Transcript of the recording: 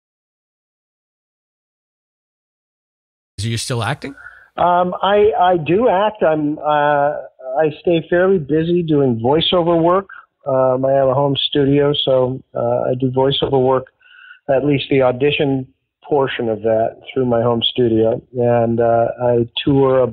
Are you still acting? I do act. I stay fairly busy doing voiceover work. I have a home studio, so I do voiceover work, at least the audition portion of that, through my home studio. And I tour